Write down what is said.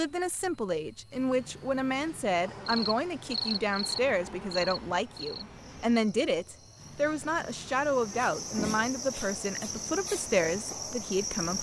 lived in a simple age in which when a man said, "I'm going to kick you downstairs because I don't like you," and then did it, there was not a shadow of doubt in the mind of the person at the foot of the stairs that he had come upon.